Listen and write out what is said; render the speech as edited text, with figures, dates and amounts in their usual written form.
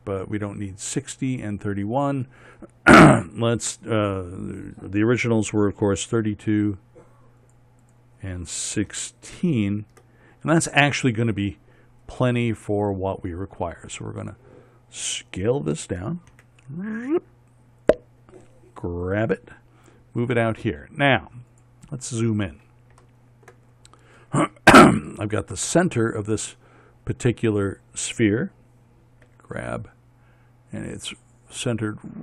but we don't need 60 and 31. The originals were, of course, 32 and 16, and that's actually going to be plenty for what we require. So we're going to scale this down, grab it, move it out here. Now, let's zoom in. I've got the center of this particular sphere. Grab, and it's centered